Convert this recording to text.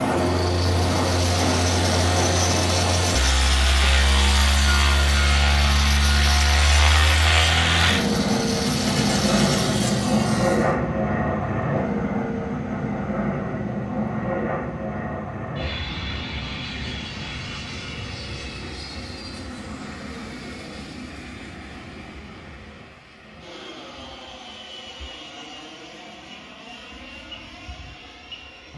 (no speech)